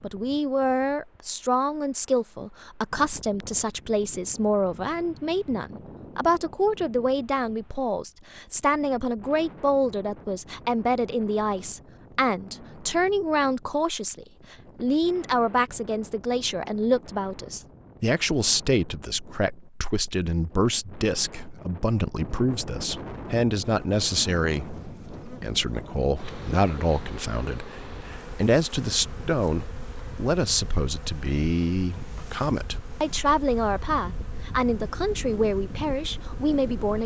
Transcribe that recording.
But we were strong and skilful, accustomed to such places, moreover, and made none. About a quarter of the way down we paused, standing upon a great boulder that was embedded in the ice, and, turning round cautiously, leaned our backs against the glacier and looked about us. The actual state of this cracked, twisted, and burst disc abundantly proves this. "And is not necessary," answered Nicole, not at all confounded. "And as to the stone, let us suppose it to be a comet. By traveling our path, and in the country where we perish, we may be born